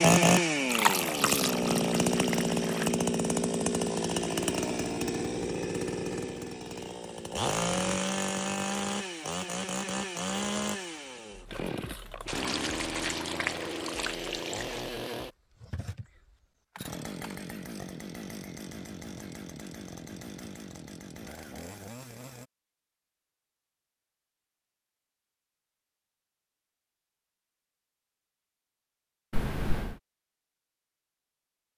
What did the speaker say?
(no speech)